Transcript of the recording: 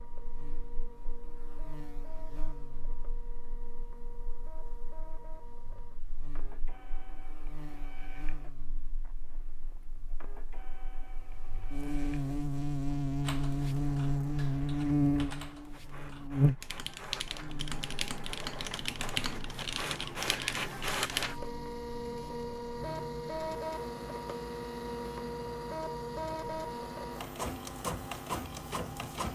(no speech)